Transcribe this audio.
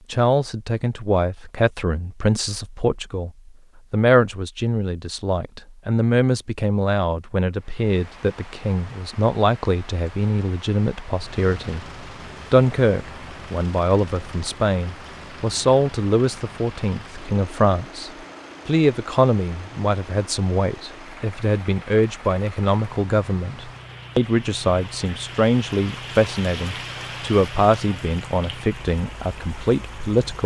Charles had taken to wife Catherine, Princess of Portugal. The marriage was generally disliked, and the murmurs became loud when it appeared that the king was not likely to have any legitimate posterity. Dunkirk, won by Oliver from Spain, was sold to Louis XIV, King of France. Plea of economy might have had some weight if it had been urged by an economical government. Regicide seemed strangely fascinating to a party bent on effecting a complete political